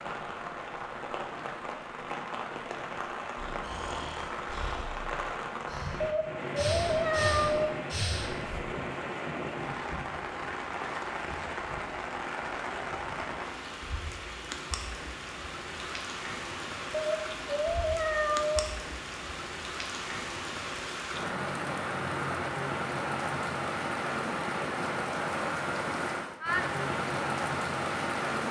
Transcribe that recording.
(no speech)